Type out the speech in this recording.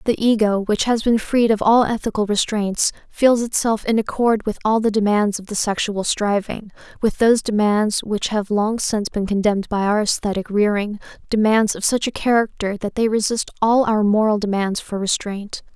The ego, which has been freed of all ethical restraints, feels itself in accord with all the demands of the sexual striving, with those demands which have long since been condemned by our aesthetic rearing, demands of such a character that they resist all our moral demands for restraint.